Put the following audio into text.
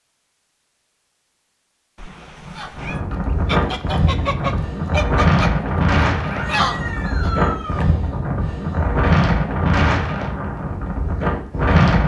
(no speech)